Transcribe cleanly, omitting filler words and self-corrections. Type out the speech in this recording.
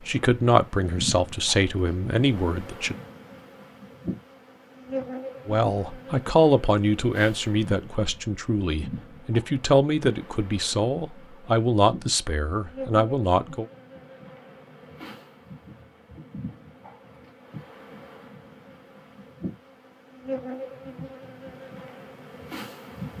She could not bring herself to say to him any word that should... "Well, I call upon you to answer me that question truly, and if you tell me that it could be so, I will not despair, and I will not go..."